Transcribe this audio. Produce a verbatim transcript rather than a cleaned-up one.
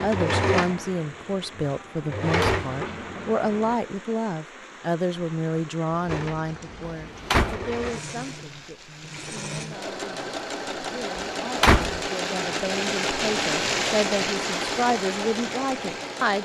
Others, clumsy and coarse-built for the most part, were alight with love. Others were merely drawn and lined with work. But there was something that that abandoned paper said that his subscribers wouldn't like it. I